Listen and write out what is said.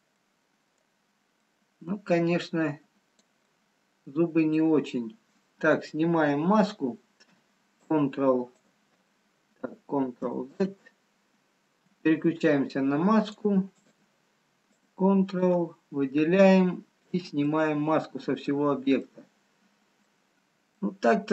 Ну, конечно, зубы не очень. Так, снимаем маску. Ctrl-Z. Переключаемся на маску. Ctrl, выделяем и снимаем маску со всего объекта. Ну, так-то